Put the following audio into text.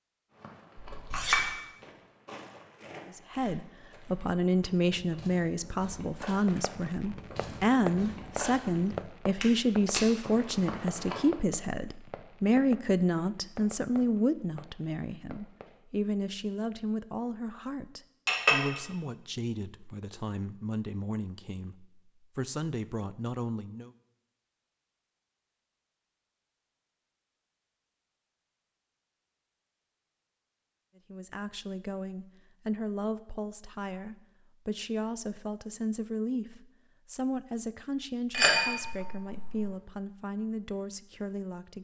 his head upon an intimation of Mary's possible fondness for him, and, second, if he should be so fortunate as to keep his head, Mary could not, and certainly would not, marry him, even if she loved him with all her heart. We were somewhat jaded by the time Monday morning came, for Sunday brought not only no that he was actually going, and her love pulsed higher, but she also felt a sense of relief, somewhat as a conscientious housebreaker might feel upon finding the door securely locked again.